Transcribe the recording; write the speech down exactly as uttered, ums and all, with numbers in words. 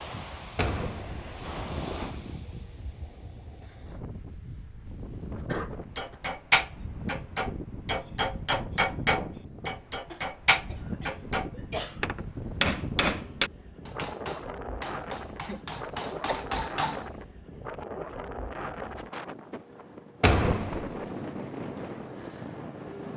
(no speech)